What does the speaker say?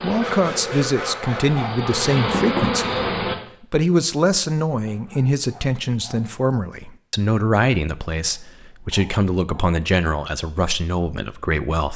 Walcott's visits continued with the same frequency, but he was less annoying in his attentions than formerly. Notoriety in the place, which had come to look upon the general as a Russian nobleman of great wealth.